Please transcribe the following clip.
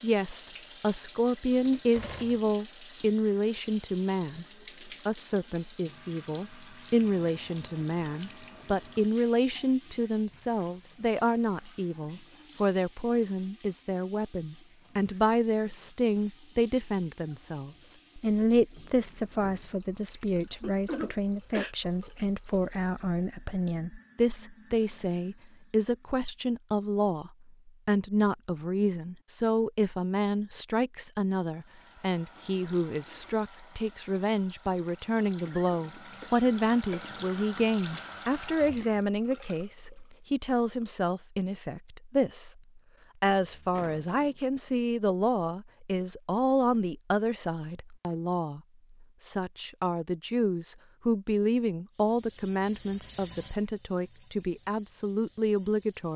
Yes, a scorpion is evil in relation to man. A serpent is evil in relation to man, but in relation to themselves they are not evil, for their poison is their weapon, and by their sting they defend themselves. And let this suffice for the dispute raised between the factions and for our own opinion. This, they say, is a question of law, and not of reason. So if a man strikes another, and he who is struck takes revenge by returning the blow, what advantage will he gain? After examining the case, he tells himself in effect this: as far as I can see, the law is all on the other side. By law, such are the Jews who, believing all the commandments of the Pentateuch to be absolutely obligatory,